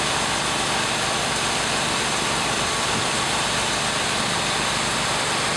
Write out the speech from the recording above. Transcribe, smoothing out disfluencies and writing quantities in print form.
(no speech)